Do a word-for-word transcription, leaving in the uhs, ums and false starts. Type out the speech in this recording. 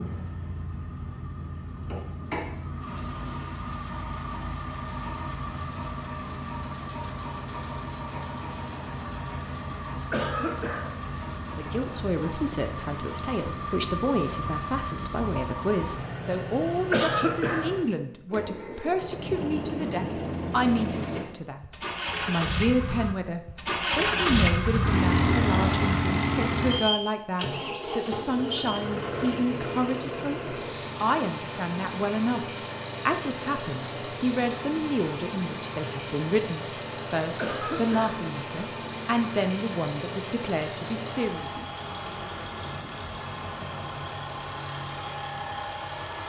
The gilt toy repeater tied to its tail, which the boys have now fastened by way of a quiz. Though all the duchesses in England were to persecute me to the death, I mean to stick to them. My dear Penwether, don't you know that if a man with a large income says to a girl like that, that the sun shines, he encourages hope? I understand that well enough. As it happened, he read them in the order in which they had been written. First, the laughing letter, and then the one that was declared to be serious.